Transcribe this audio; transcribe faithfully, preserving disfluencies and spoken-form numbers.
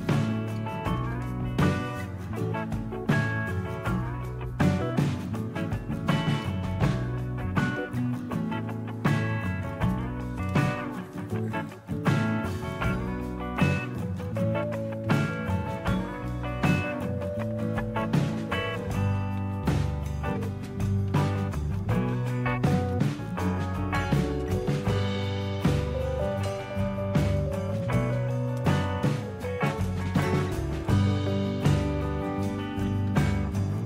(no speech)